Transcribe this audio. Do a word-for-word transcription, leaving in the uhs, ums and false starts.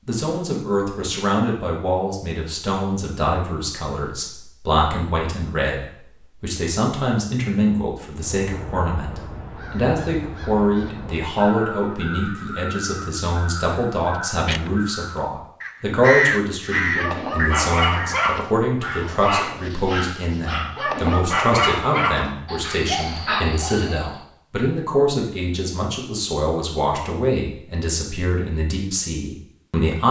The zones of earth were surrounded by walls made of stones of divers colours, black and white and red, which they sometimes intermingled for the sake of ornament; and as they quarried they hollowed out beneath the edges of the zones double docks having roofs of rock. The guards were distributed in the zones according to the trust reposed in them. The most trusted of them were stationed in the citadel. But in the course of ages much of the soil was washed away and disappeared in the deep sea. From the